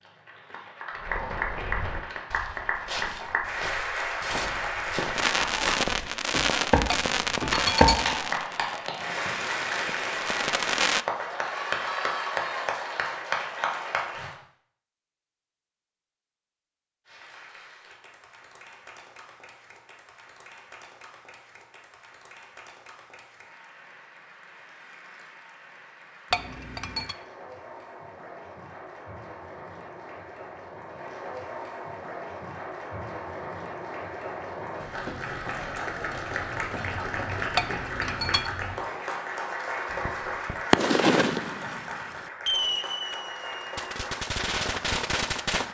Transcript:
(no speech)